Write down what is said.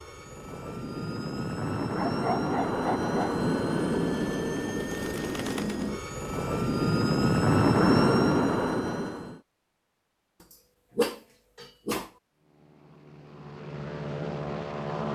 (no speech)